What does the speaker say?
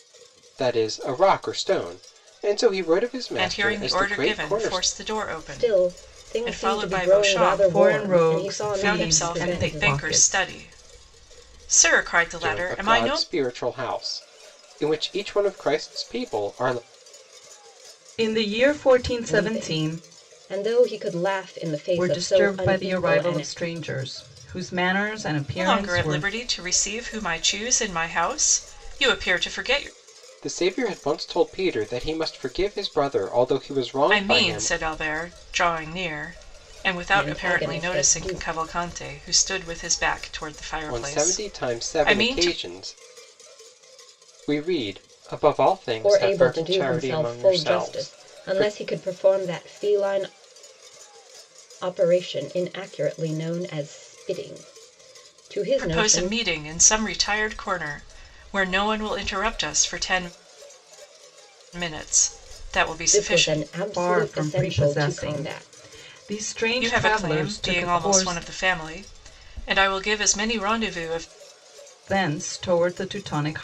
that is, a rock or stone, and so he wrote of his master, and hearing the order given, forced the door open. Still, and followed by Beauchamp, foreign rogues, found himself in the banker's study. "Sir," cried the latter, "am I no spiritual house, in which each one of Christ's people are..." In the year 1417, and though he could laugh in the face were disturbed by the arrival of strangers, whose manners and appearance no longer at liberty to receive whom I choose in my house. You appear to forget your... The Saviour had once told Peter that he must forgive his brother, although he was wronged by him. Said Albert, drawing near, and without apparently noticing Cavalcante, who stood with his back toward the fireplace. On 70 times 7 occasions, we read, above all things, or have able to do himself full justice, unless he could perform that feline operation inaccurately known as spitting. To his propose notion, a meeting in some retired corner, where no one will interrupt us for 10 minutes. That will be sufficient. Far from prepossessing. These strange travelers, being almost one of the family, and I will give as many rendezvous of thence toward the Teutonic